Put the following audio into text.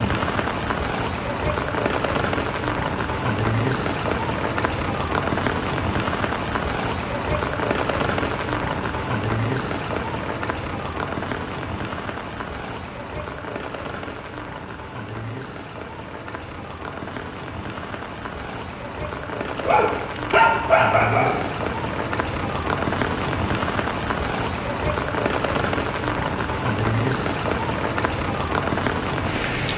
(no speech)